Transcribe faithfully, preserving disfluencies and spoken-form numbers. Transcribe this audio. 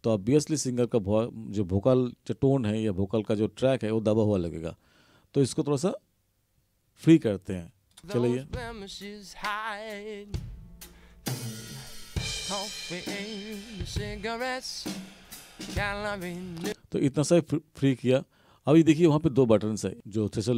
तो obviously singer का जो वोकल जो टोन है या वोकल का जो ट्रैक है वो दबा हुआ लगेगा। तो इसको थोड़ा सा फ्री करते हैं। चलिए तो इतना सा फ्री किया। अभी देखिए वहाँ पे दो बटन्स है जो थ्रेशोल्ड